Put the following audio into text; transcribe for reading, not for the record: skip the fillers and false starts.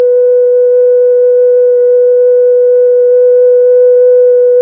(no speech)